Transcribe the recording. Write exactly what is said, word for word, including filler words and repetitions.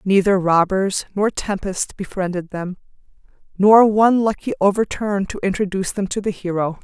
Neither robbers nor tempest befriended them, nor one lucky overturn to introduce them to the hero.